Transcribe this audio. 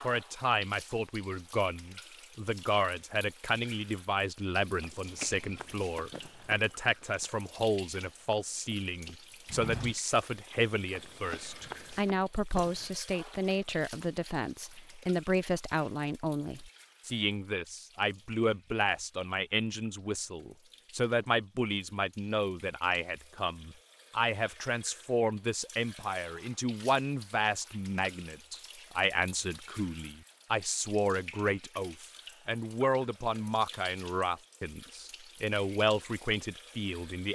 For a time, I thought we were gone. The guards had a cunningly devised labyrinth on the second floor and attacked us from holes in a false ceiling, so that we suffered heavily at first. I now propose to state the nature of the defense, in the briefest outline only. Seeing this, I blew a blast on my engine's whistle, so that my bullies might know that I had come. I have transformed this empire into one vast magnet, I answered coolly. I swore a great oath, and whirled upon Maka and Wrathkins, in a well-frequented field in the